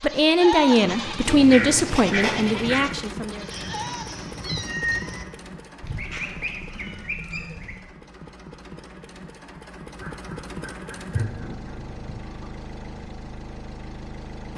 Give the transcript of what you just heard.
But Anne and Diana, between their disappointment and the reaction from their...